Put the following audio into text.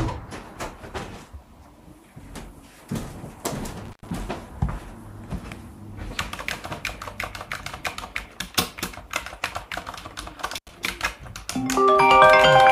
(no speech)